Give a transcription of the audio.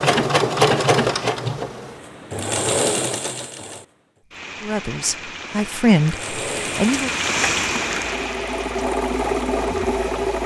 Brothers, my friend, and you will